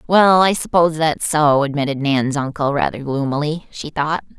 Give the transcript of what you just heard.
"Well, I suppose that's so," admitted Nan's uncle rather gloomily, she thought.